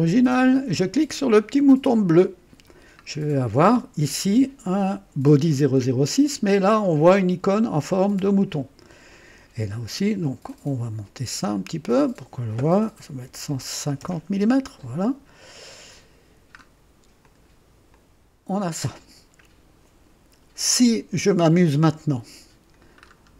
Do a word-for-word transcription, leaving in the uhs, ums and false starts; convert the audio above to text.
Original, je clique sur le petit mouton bleu. Je vais avoir ici un body zéro zéro six, mais là on voit une icône en forme de mouton. Et là aussi, donc on va monter ça un petit peu pour qu'on le voit. Ça va être cent cinquante millimètres, voilà. On a ça. Si je m'amuse maintenant